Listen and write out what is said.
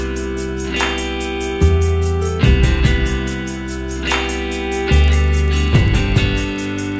(no speech)